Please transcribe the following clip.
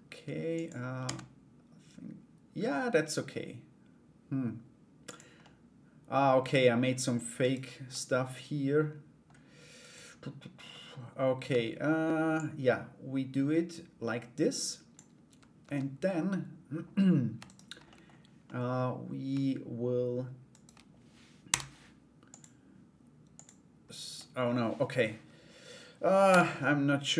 Okay, I think, yeah, that's okay. Okay, I made some fake stuff here. Okay, yeah, we do it like this, and then we will, oh no, okay, I'm not sure.